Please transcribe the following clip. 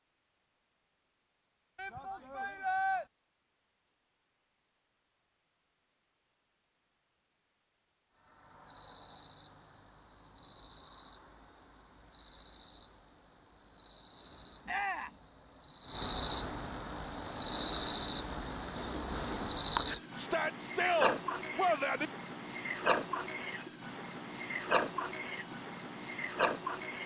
Stand still! Well then...